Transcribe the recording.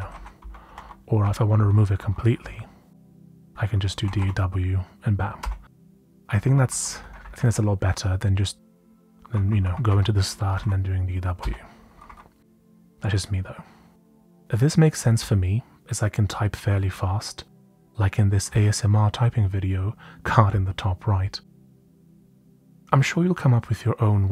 Or if I want to remove it completely, I can just do DAW and bam. I think that's a lot better than just going to the start and then doing DAW. That's just me though. This makes sense for me, as I can type fairly fast, like in this ASMR typing video card in the top right. I'm sure you'll come up with your own